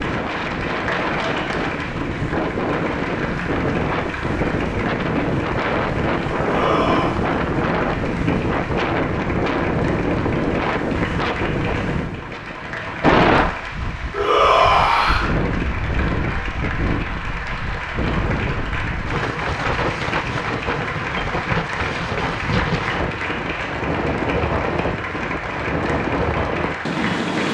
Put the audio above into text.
(no speech)